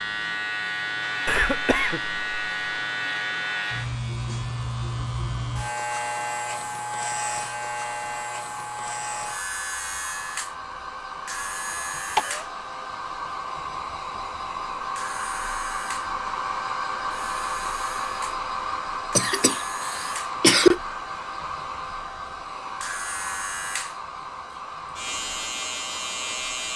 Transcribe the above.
(no speech)